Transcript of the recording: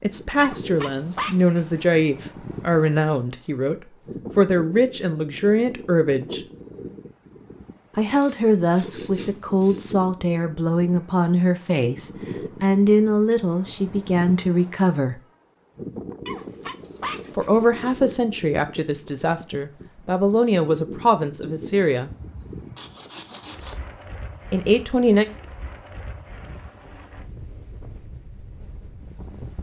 Its pasture lands, known as the Jaif, are renowned, he wrote, for their rich and luxuriant herbage. I held her thus with the cold salt air blowing upon her face, and in a little she began to recover. For over half a century after this disaster, Babylonia was a province of Assyria. In 829